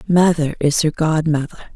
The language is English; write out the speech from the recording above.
Mother is her godmother.